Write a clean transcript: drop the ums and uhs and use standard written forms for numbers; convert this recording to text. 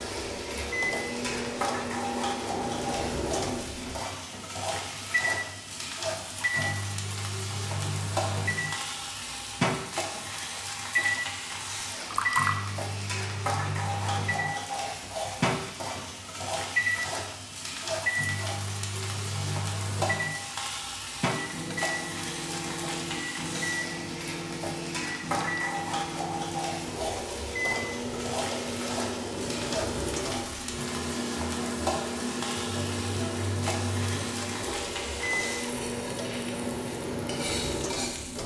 (no speech)